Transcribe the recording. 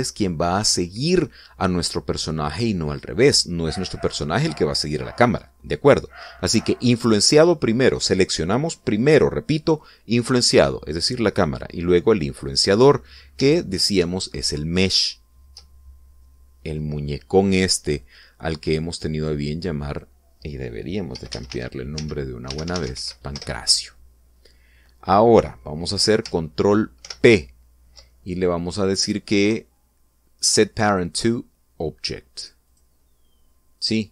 es quien va a seguir a nuestro personaje y no al revés. No es nuestro personaje el que va a seguir a la cámara. ¿De acuerdo? Así que influenciado primero. Seleccionamos primero, repito, influenciado, es decir, la cámara. Y luego el influenciador, que decíamos es el mesh. El muñecón al que hemos tenido a bien llamar, y deberíamos de cambiarle el nombre de una buena vez, Pancracio. Ahora vamos a hacer control P y le vamos a decir que set parent to object. Sí,